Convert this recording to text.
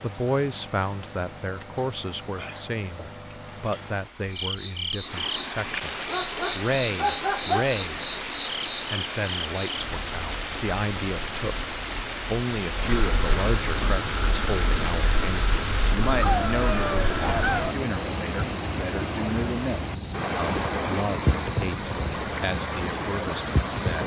The boys found that their courses were the same, but that they were in different sections. Ray! Ray! And then the lights went out. The ideal took. Only a few of the larger crescents holding out anything. You might have known it was a lot sooner or later. Better sooner than never. Love hate, as the advertisement said.